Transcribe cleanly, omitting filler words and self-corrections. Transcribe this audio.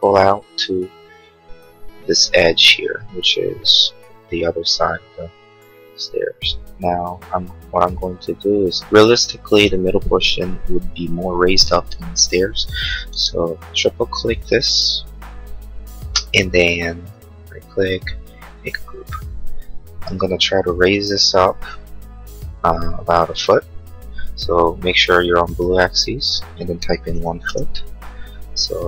pull out to this edge here, which is the other side of the stairs. Now what I'm going to do is, realistically the middle portion would be more raised up than the stairs, so triple click this and then right click, make a group. I'm gonna try to raise this up about a foot, so make sure you're on blue axis and then type in 1 foot. So